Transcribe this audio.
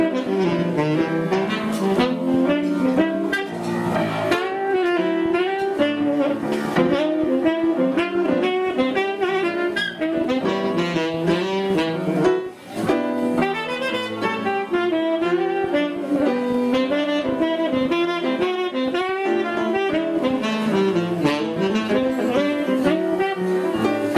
(no speech)